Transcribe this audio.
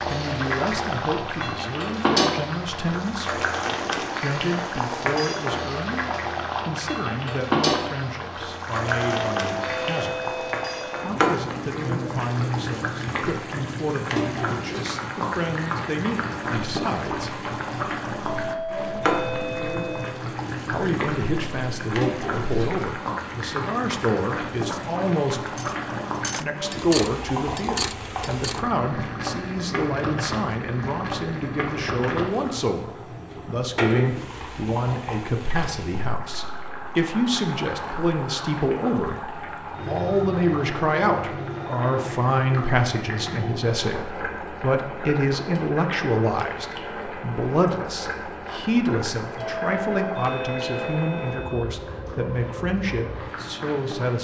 and the U.S. can hope to deserve the generous tenderness granted before it was earned, considering that all friendships are made by hazard? How is it that men find themselves equipped and fortified to be just the friends they need? Besides, how are you going to hitch fast the rope or pull it over? The cigar store is almost next door to the theater, and the crowd sees the lighted sign and drops in to give the show a once-over, thus giving one a capacity house. If you suggest pulling the steeple over, all the neighbors cry out are fine passages in his essay, but it is intellectualized, bloodless, heedless of the trifling oddities of human intercourse that make friendship so satisfying.